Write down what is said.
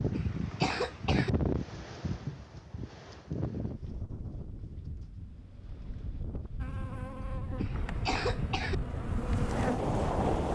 (no speech)